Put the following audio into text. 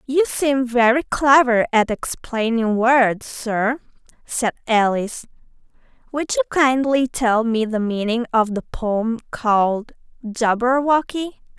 "You seem very clever at explaining words, sir," said Alice. "Would you kindly tell me the meaning of the poem called Jabberwocky?"